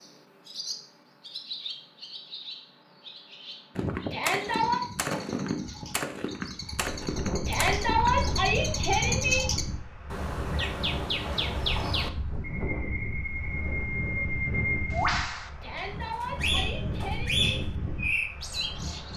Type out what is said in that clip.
$10? Are you kidding me?